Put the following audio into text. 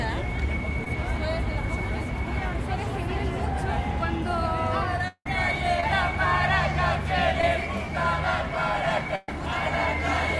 (no speech)